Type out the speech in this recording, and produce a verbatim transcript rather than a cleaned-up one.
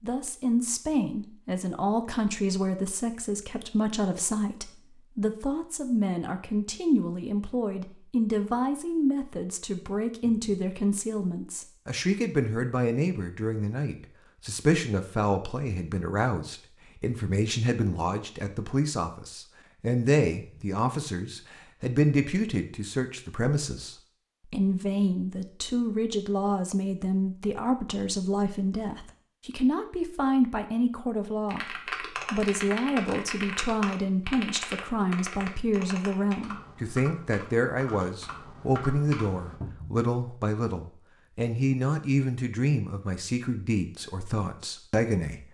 Thus, in Spain, as in all countries where the sex is kept much out of sight, the thoughts of men are continually employed in devising methods to break into their concealments. A shriek had been heard by a neighbor during the night. Suspicion of foul play had been aroused. Information had been lodged at the police office, and they, the officers, had been deputed to search the premises. In vain the too rigid laws made them the arbiters of life and death. He cannot be fined by any court of law, but is liable to be tried and punished for crimes by peers of the realm. To think that there I was, opening the door, little by little, and he not even to dream of my secret deeds or thoughts. Saguenay,